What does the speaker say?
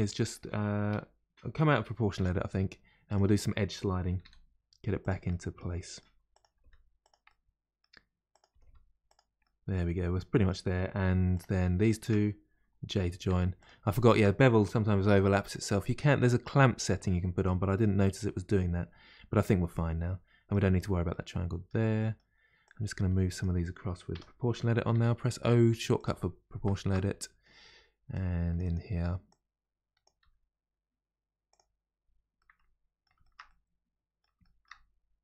is just come out of proportional edit, I think, and we'll do some edge sliding, get it back into place. There we go, it's pretty much there. And then these two, J to join. I forgot, yeah, bevel sometimes overlaps itself. You can't, there's a clamp setting you can put on, but I didn't notice it was doing that. But I think we're fine now, and we don't need to worry about that triangle there. I'm just going to move some of these across with proportional edit on now. Press O, shortcut for proportional edit, and in here.